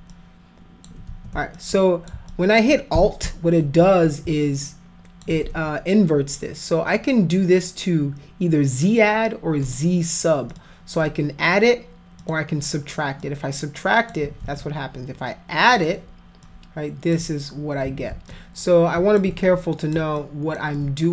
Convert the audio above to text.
All right, so when I hit Alt, what it does is it inverts this. So I can do this to either Z-add or Z-sub. So I can add it or I can subtract it. If I subtract it, that's what happens. If I add it, right, this is what I get. So I want to be careful to know what I'm doing.